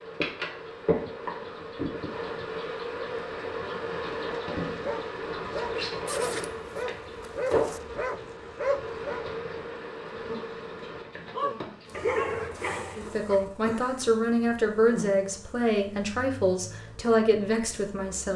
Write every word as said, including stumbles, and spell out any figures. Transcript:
Fickle, my thoughts are running after birds' eggs, play, and trifles, till I get vexed with myself.